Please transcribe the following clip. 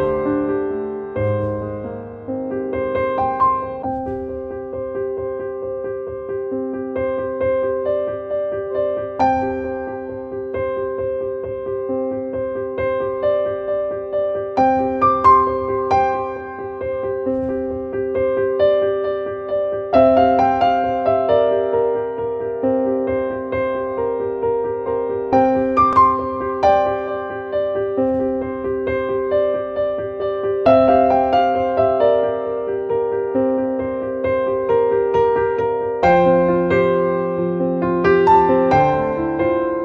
(no speech)